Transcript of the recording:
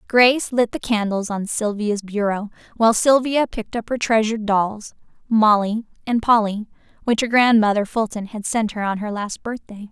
Grace lit the candles on Sylvia's bureau, while Sylvia picked up her treasured dolls, Molly and Polly, which her grandmother Fulton had sent her on her last birthday.